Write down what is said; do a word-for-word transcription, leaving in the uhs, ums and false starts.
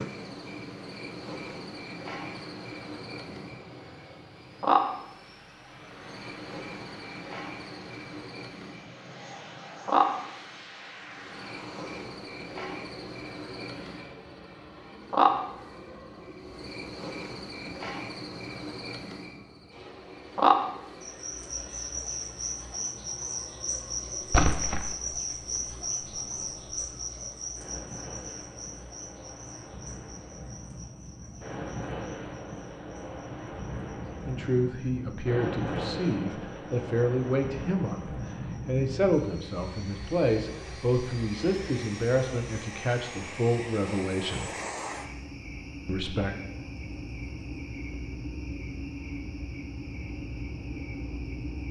In truth, he appeared to perceive that fairly waked him up, and he settled himself in his place, both to resist his embarrassment and to catch the full revelation. Respect.